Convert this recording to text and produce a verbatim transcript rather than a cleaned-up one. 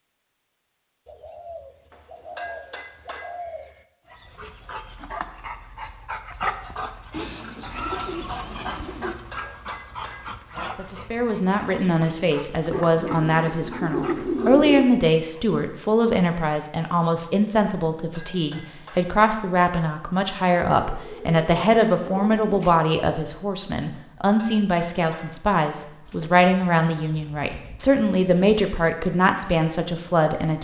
But despair was not written on his face as it was on that of his colonel. Earlier in the day Stuart, full of enterprise and almost insensible to fatigue, had crossed the Rappahannock much higher up, and at the head of a formidable body of his horsemen, unseen by scouts and spies, was riding around the Union right. Certainly the major part could not span such a flood and a